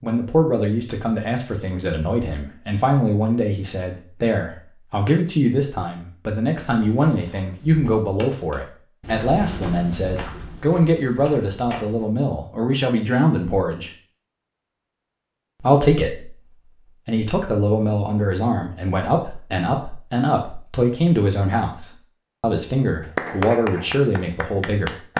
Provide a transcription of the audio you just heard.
when the poor brother used to come to ask for things that annoyed him, and finally one day he said, "There, I'll give it to you this time, but the next time you want anything, you can go below for it." At last the men said, "Go and get your brother to stop the little mill, or we shall be drowned in porridge." "I'll take it." And he took the little mill under his arm and went up and up and up till he came to his own house. Without his finger, the water would surely make the hole bigger.